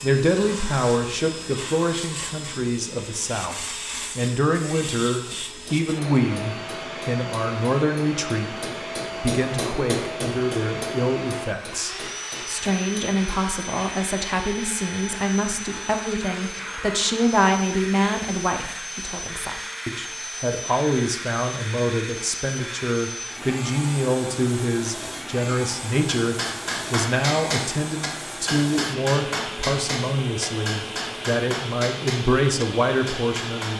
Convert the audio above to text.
Their deadly power shook the flourishing countries of the South, and during winter, even we, in our northern retreat, began to quake under their ill effects. Strange and impossible as such happiness seems, I must do everything that she and I may be man and wife, he told himself. He had always found a mode of expenditure congenial to his generous nature, was now attended to more parsimoniously, that it might embrace a wider portion of